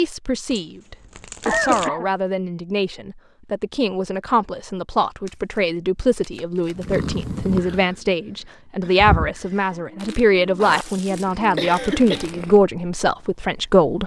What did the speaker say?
Peace perceived, with sorrow rather than indignation, that the king was an accomplice in the plot which betrayed the duplicity of Louis XIII in his advanced age, and the avarice of Mazarin at a period of life when he had not had the opportunity of gorging himself with French gold.